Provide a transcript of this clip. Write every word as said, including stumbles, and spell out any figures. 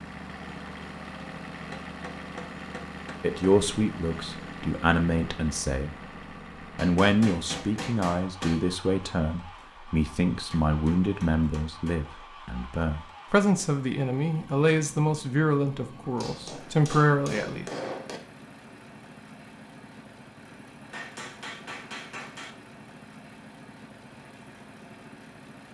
Yet your sweet looks do animate and say, and when your speaking eyes do this way turn, methinks my wounded members live and burn. Presence of the enemy allays the most virulent of quarrels, temporarily at least.